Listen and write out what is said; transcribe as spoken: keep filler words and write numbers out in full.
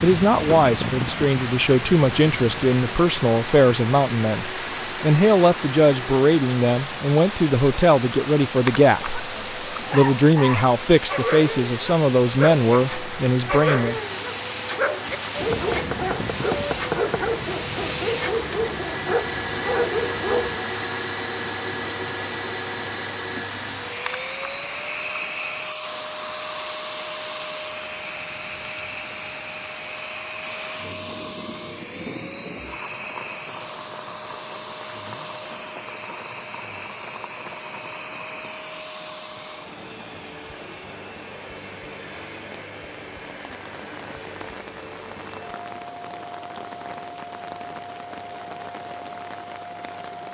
It is not wise for the stranger to show too much interest in the personal affairs of mountain men, and Hale left the judge berating them and went to the hotel to get ready for the Gap, little dreaming how fixed the faces of some of those men were in his brain.